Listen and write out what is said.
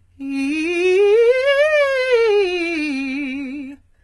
(no speech)